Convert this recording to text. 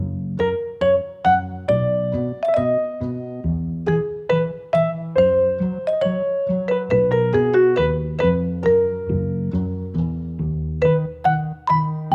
(no speech)